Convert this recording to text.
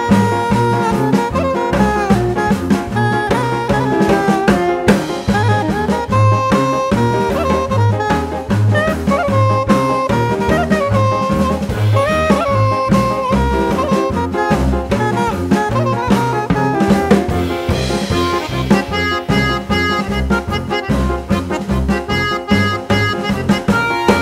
(no speech)